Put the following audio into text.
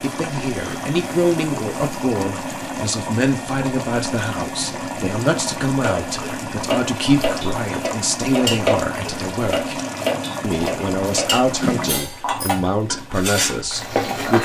He'd been here, and he groaning uproar, as of men fighting about the house. They are not to come out, but are to keep quiet and stay where they are and do their work. Me, when I was out hunting in Mount Parnassus,